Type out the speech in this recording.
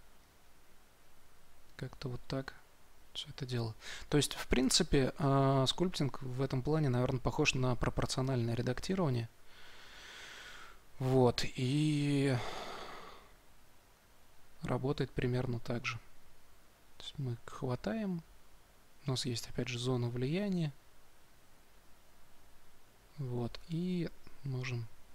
Как-то вот так все это дело. То есть, в принципе, скульптинг в этом плане, наверное, похож на пропорциональное редактирование. Вот, и работает примерно так же. То есть мы хватаем, у нас есть, опять же, зона влияния. Вот, и можем